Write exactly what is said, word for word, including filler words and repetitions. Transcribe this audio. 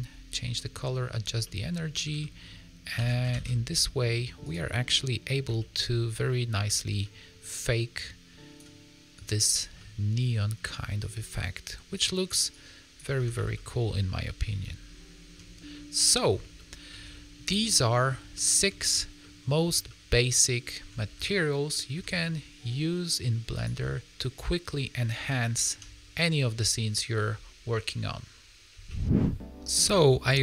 change the color, adjust the energy, and in this way we are actually able to very nicely fake this neon kind of effect, which looks very very cool in my opinion. So these are six most basic materials you can use in Blender to quickly enhance any of the scenes you're working on. So I